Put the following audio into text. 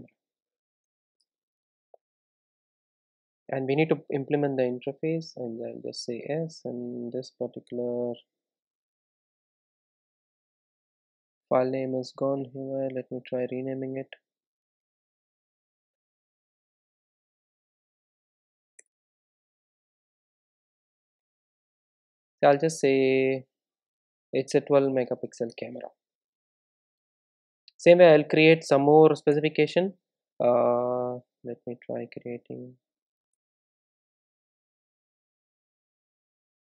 And we need to implement the interface, and I'll just say yes, and this particular file name is gone here. Let me try renaming it. So I'll just say it's a 12 megapixel camera. Same way I'll create some more specification. Let me try creating.